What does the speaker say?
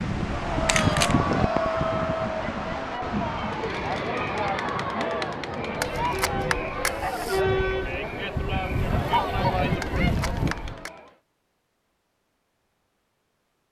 (no speech)